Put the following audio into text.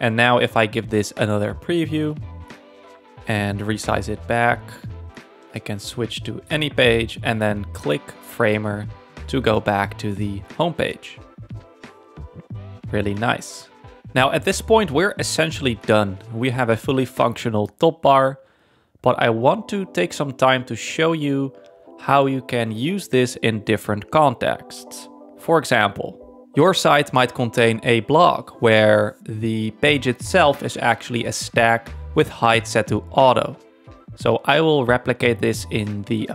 And now if I give this another preview and resize it back, I can switch to any page and then click Framer to go back to the home page. Really nice. Now at this point, we're essentially done. We have a fully functional top bar, but I want to take some time to show you how you can use this in different contexts. For example, your site might contain a blog where the page itself is actually a stack with height set to auto. So I will replicate this in the